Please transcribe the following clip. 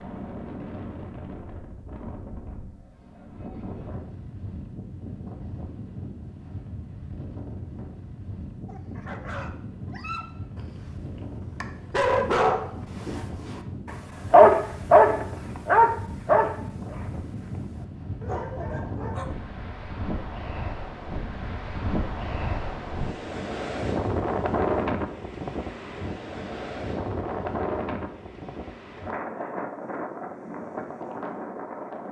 (no speech)